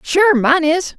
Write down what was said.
Sure, mine is.